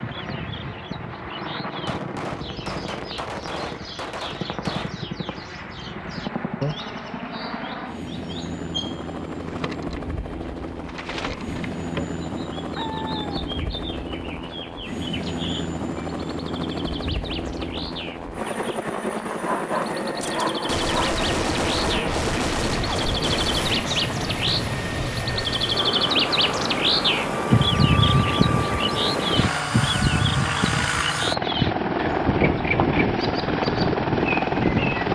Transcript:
(no speech)